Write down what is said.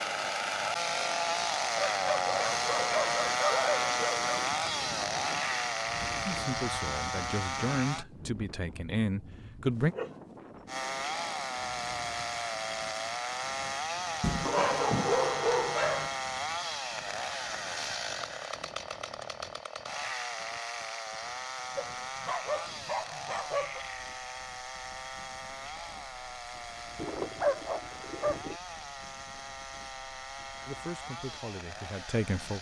A simple sword that just yearned to be taken in could bring... The first complete holiday we had taken for